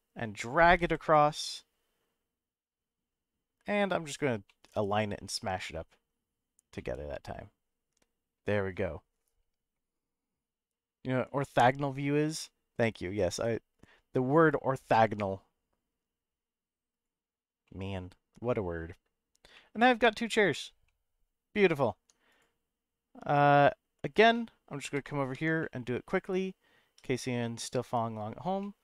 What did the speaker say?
and drag it across. And I'm just going to align it and smash it up together that time. There we go. You know what orthogonal view is? Thank you. Yes, the word orthogonal. Man, what a word. And then I've got 2 chairs. Beautiful. Again, I'm just going to come over here and do it quickly. In case anyone's still following along at home.